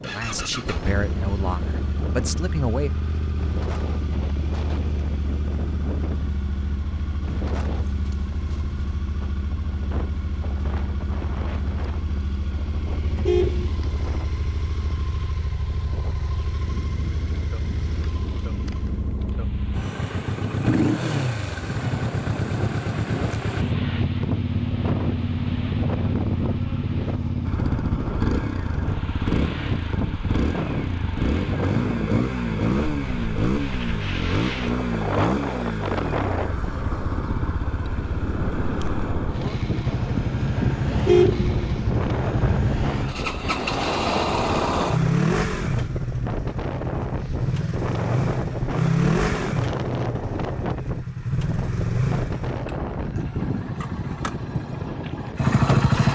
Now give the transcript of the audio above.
At last she could bear it no longer, but slipping away